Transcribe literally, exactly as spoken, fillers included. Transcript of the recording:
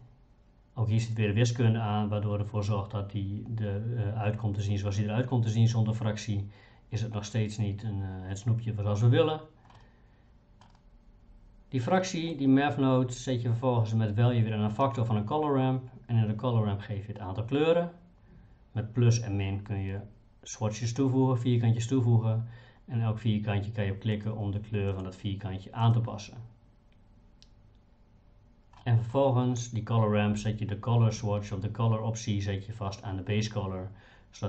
Ook hier zit weer de wiskunde aan, waardoor ervoor zorgt dat die de uh, uit komt te zien zoals hij eruit komt te zien zonder fractie. Is het nog steeds niet een, uh, het snoepje zoals we willen. Die fractie, die math node, zet je vervolgens met value weer aan een factor van een color ramp. En in de color ramp geef je het aantal kleuren. Met plus en min kun je swatches toevoegen, vierkantjes toevoegen. En elk vierkantje kan je op klikken om de kleur van dat vierkantje aan te passen. En vervolgens, die color ramp, zet je de color swatch of de color optie zet je vast aan de base color.